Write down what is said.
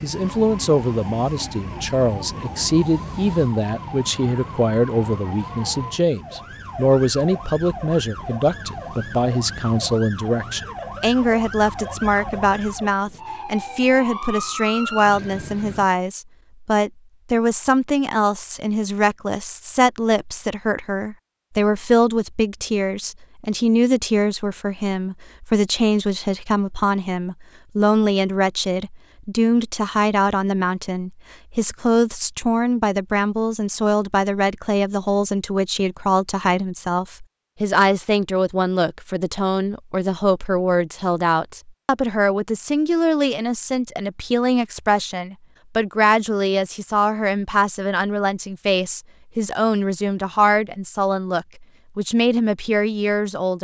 His influence over the modesty of Charles exceeded even that which he had acquired over the weakness of James, nor was any public measure conducted but by his counsel and direction. Anger had left its mark about his mouth, and fear had put a strange wildness in his eyes, but there was something else in his reckless, set lips that hurt her. They were filled with big tears, and he knew the tears were for him, for the change which had come upon him, lonely and wretched, doomed to hide out on the mountain, his clothes torn by the brambles and soiled by the red clay of the holes into which he had crawled to hide himself. His eyes thanked her with one look for the tone or the hope her words held out. Up at her with a singularly innocent and appealing expression, but gradually, as he saw her impassive and unrelenting face, his own resumed a hard and sullen look, which made him appear years older.